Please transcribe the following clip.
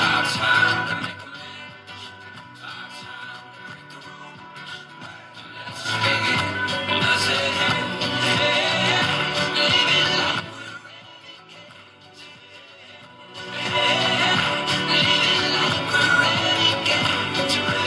(no speech)